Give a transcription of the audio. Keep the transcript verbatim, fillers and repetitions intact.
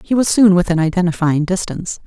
He was soon within identifying distance.